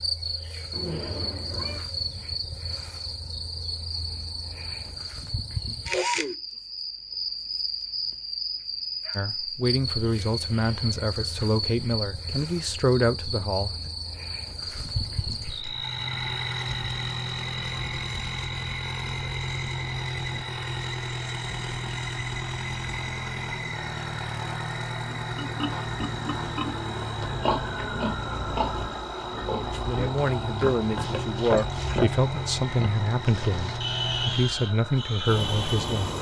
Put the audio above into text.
Waiting for the results of Manton's efforts to locate Miller, Kennedy strode out to the hall. That morning, the villain makes what she wore. She felt that something had happened to him, but he said nothing to her about his life.